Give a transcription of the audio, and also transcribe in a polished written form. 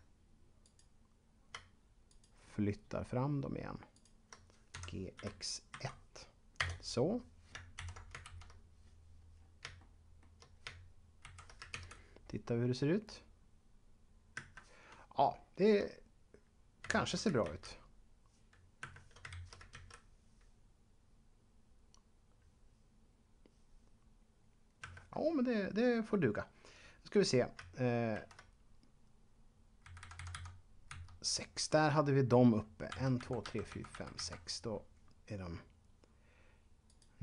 Flyttar fram dem igen. GX1. Så. Titta hur det ser ut. Ja, det kanske ser bra ut. Ja, men det får duga. Nu ska vi se. 6. Där hade vi dem uppe. 1, 2, 3, 4, 5, 6. Då är de